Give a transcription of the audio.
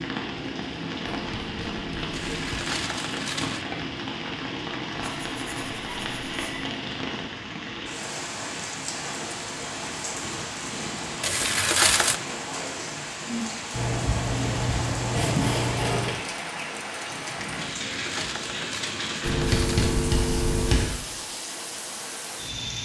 (no speech)